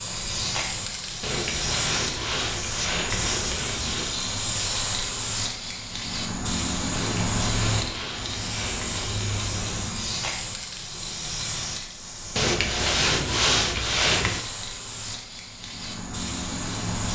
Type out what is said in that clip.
(no speech)